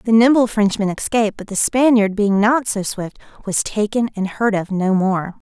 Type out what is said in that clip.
The nimble Frenchman escaped, but the Spaniard, being not so swift, was taken and heard of no more.